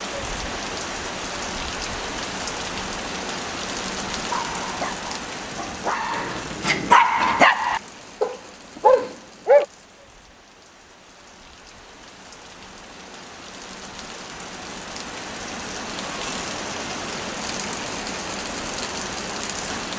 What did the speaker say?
(no speech)